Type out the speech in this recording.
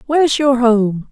Where's your home?